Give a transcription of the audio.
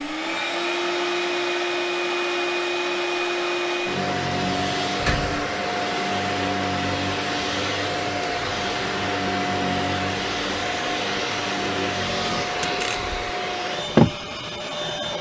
(no speech)